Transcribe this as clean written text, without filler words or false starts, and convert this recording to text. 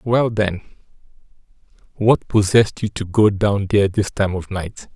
Well then, what possessed you to go down there this time of night?